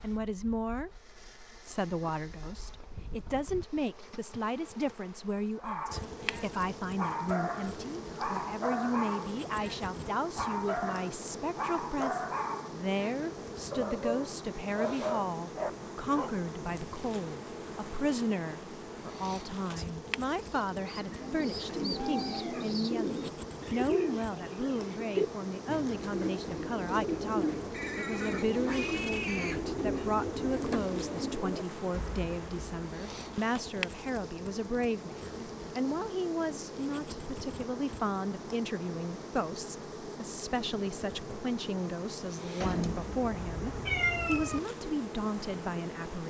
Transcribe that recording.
And what is more," said the Water Ghost, "it doesn't make the slightest difference where you are. If I find that room empty, wherever you may be, I shall douse you with my spectral presence." There stood the ghost of Harrowby Hall, conquered by the cold, a prisoner for all time. My father had it furnished in pink and yellow, knowing well that blue and gray formed the only combination of color I could tolerate. It was a bitterly cold night that brought to a close this 24th day of December. Master of Harrowby was a brave man, and while he was not particularly fond of interviewing ghosts, especially such quenching ghosts as the one before him, he was not to be daunted by an apparition.